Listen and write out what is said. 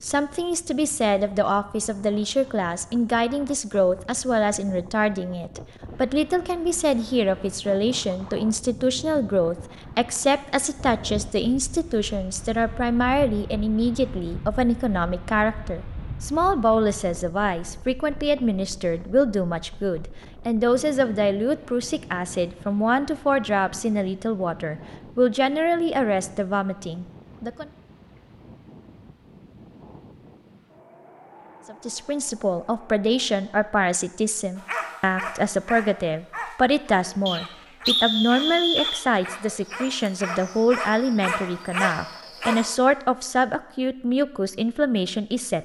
Something is to be said of the office of the leisure class in guiding this growth as well as in retarding it, but little can be said here of its relation to institutional growth except as it touches the institutions that are primarily and immediately of an economic character. Small boluses of ice, frequently administered, will do much good, and doses of dilute prussic acid from 1 to 4 drops in a little water will generally arrest the vomiting. The of this principle of predation or parasitism acts as a purgative, but it does more. It abnormally excites the secretions of the whole alimentary canal, and a sort of subacute mucous inflammation is set